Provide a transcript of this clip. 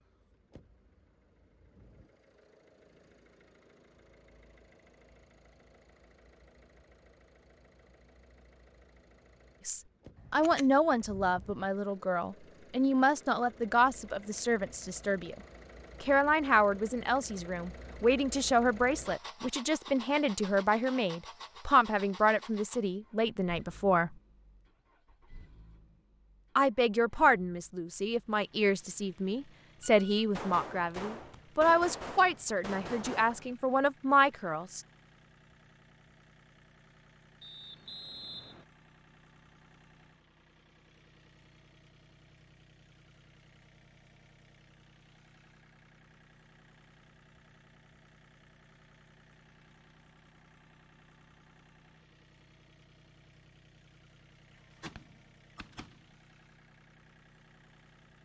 I want no one to love but my little girl, and you must not let the gossip of the servants disturb you. Caroline Howard was in Elsie's room, waiting to show her bracelet, which had just been handed to her by her maid, Pomp having brought it from the city late the night before. "I beg your pardon, Miss Lucy, if my ears deceived me," said he with mock gravity, "but I was quite certain I heard you asking for one of my curls."